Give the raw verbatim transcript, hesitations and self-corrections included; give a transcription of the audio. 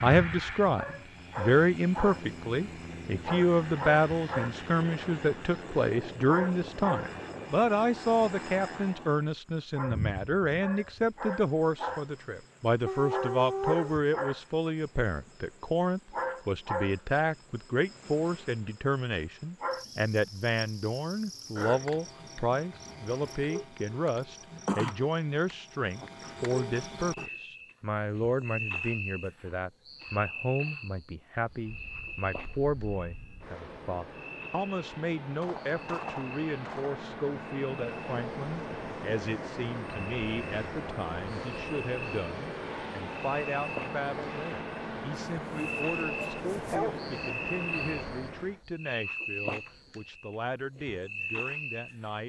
I have described, very imperfectly, a few of the battles and skirmishes that took place during this time, but I saw the captain's earnestness in the matter, and accepted the horse for the trip. By the first of October it was fully apparent that Corinth was to be attacked with great force and determination, and that Van Dorn, Lovell, Price, Villepique, and Rust had joined their strength for this purpose. My lord might have been here but for that. My home might be happy. My poor boy had a father. Thomas made no effort to reinforce Schofield at Franklin, as it seemed to me at the time he should have done, and fight out the battle there. He simply ordered Schofield to continue his retreat to Nashville, which the latter did during that night